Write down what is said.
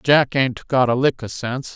Jack ain't got a lick of sense.